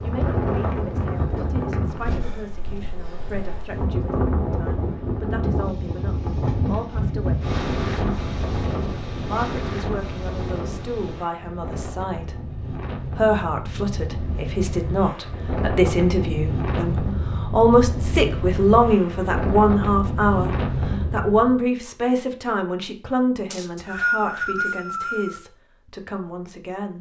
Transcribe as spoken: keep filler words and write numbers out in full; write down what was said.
You may not agree with it here, but it, in spite of the persecution I'm afraid I've threatened you with a long time. But that is all given up, all passed away. Margaret was working on a low stool by her mother's side. Her heart fluttered, if his did not, at this interview, and, almost sick with longing for that one half hour, that one brief space of time when she clung to him and her heart beat against his, to come once again.